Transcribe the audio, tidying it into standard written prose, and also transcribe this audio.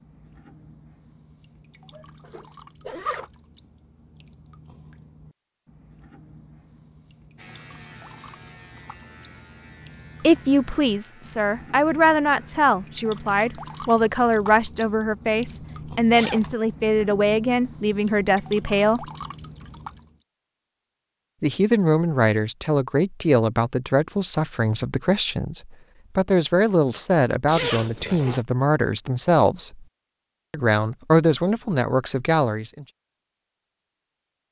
"If you please, sir, I would rather not tell," she replied, while the color rushed over her face, and then instantly faded away again, leaving her deathly pale. The heathen Roman writers tell a great deal about the dreadful sufferings of the Christians, but there is very little said about it on the tombs of the martyrs themselves. Underground are those wonderful networks of galleries